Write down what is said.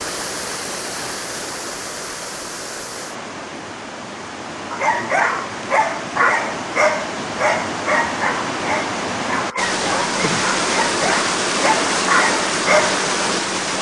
(no speech)